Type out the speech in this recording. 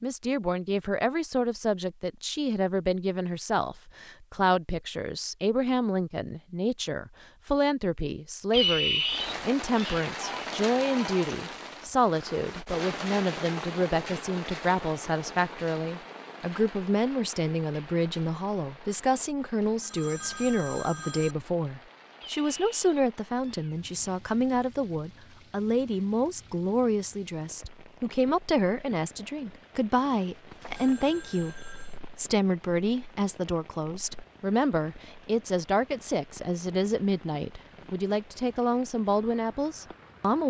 Miss Dearborn gave her every sort of subject that she had ever been given herself: cloud pictures, Abraham Lincoln, nature, philanthropy, slavery, intemperance, joy and duty, solitude, but with none of them did Rebecca seem to grapple satisfactorily. A group of men were standing on the bridge in the hollow, discussing Colonel Stuart's funeral of the day before. She was no sooner at the fountain than she saw coming out of the wood a lady most gloriously dressed, who came up to her and asked to drink. "Goodbye, and thank you," stammered Bertie as the door closed. "Remember, it's as dark at 6 as it is at midnight. Would you like to take along some Baldwin apples?" "I'm